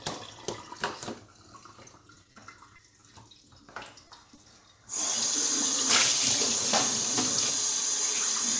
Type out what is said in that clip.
(no speech)